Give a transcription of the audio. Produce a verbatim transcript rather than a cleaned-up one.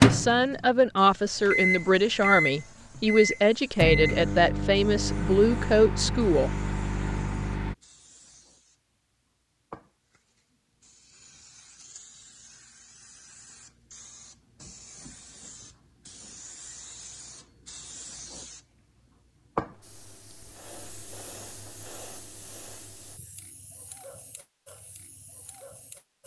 The son of an officer in the British Army, he was educated at that famous Blue Coat School.